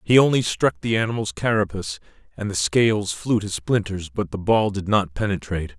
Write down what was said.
He only struck the animal's carapace, and the scales flew to splinters, but the ball did not penetrate.